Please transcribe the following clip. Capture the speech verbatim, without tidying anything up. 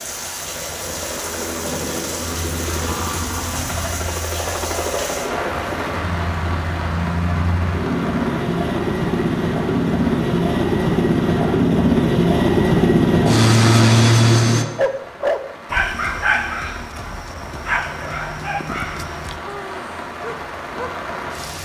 (no speech)